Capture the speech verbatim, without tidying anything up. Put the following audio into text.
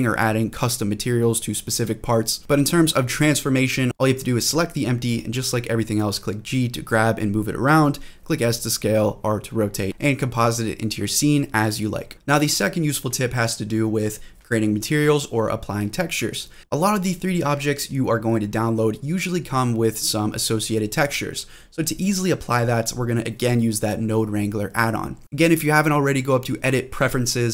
or adding custom materials to specific parts. But in terms of transformation, all you have to do is select the empty, and just like everything else, click G to grab and move it around, click S to scale, R to rotate, and composite it into your scene as you like. Now, the second useful tip has to do with creating materials or applying textures. A lot of the three D objects you are going to download usually come with some associated textures. So to easily apply that, we're going to again use that Node Wrangler add-on. Again, if you haven't already, go up to Edit, Preferences,